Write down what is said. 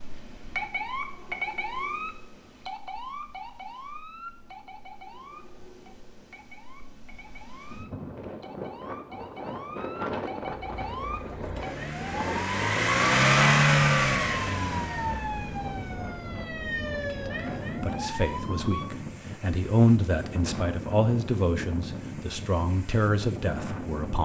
But his faith was weak, and he owned that, in spite of all his devotions, the strong terrors of death were upon him.